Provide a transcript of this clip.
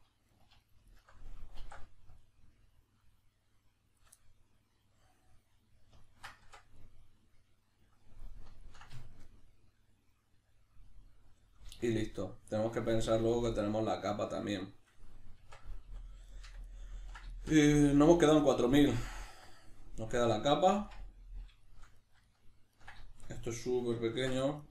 Y listo. Tenemos que pensar luego que tenemos la capa también. Nos hemos quedado en 4000. Nos queda la capa. Esto es súper pequeño.